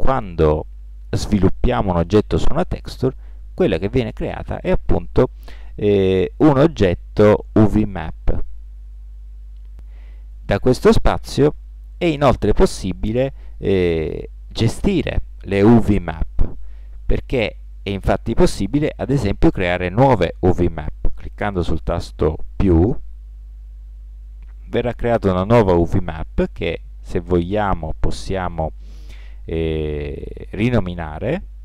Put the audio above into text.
quando sviluppiamo un oggetto su una texture, quella che viene creata è appunto un oggetto UV-Map. Da questo spazio è inoltre possibile gestire le UV-Map, perché è infatti possibile ad esempio creare nuove UV-Map. Cliccando sul tasto più verrà creata una nuova UV-Map che, se vogliamo, possiamo rinominare